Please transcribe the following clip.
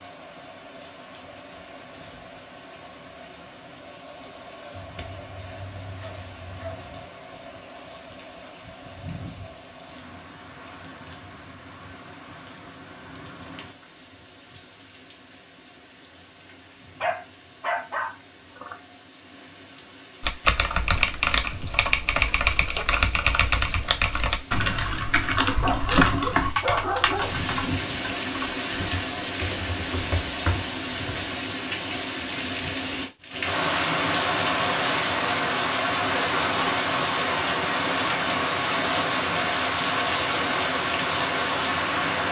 (no speech)